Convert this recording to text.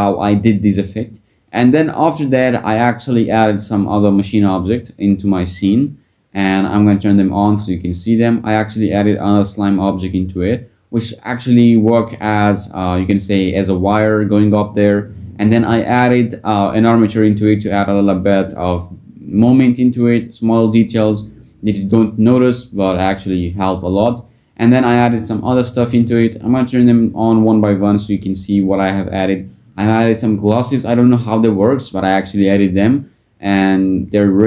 how I did this effect. And then after that, I actually added some other machine object into my scene, and I'm going to turn them on so you can see them. I actually added another slime object into it, which actually work as, you can say, as a wire going up there. And then I added an armature into it to add a little bit of moment into it, small details that you don't notice, but actually help a lot. And then I added some other stuff into it. I'm going to turn them on one by one so you can see what I have added. I added some glosses. I don't know how that works, but I actually added them, and they're